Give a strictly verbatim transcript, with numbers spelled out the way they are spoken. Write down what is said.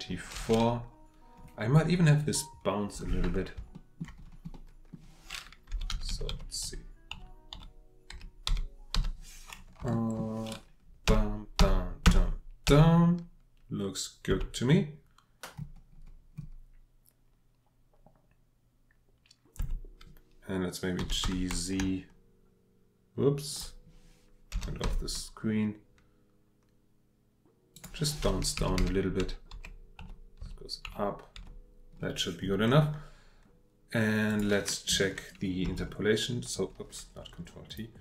T four. I might even have this bounce a little bit. So let's see. Uh, bum, bum, dum, dum. Looks good to me. And let's maybe G Z. Whoops. And off the screen. Just bounce down a little bit. This goes up. That should be good enough. And let's check the interpolation. So, oops, not Control T.